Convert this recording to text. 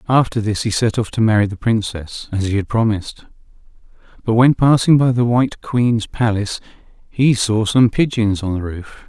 After this he set off to marry the princess, as he had promised. But when passing by the White Queen's palace, he saw some pigeons on the roof.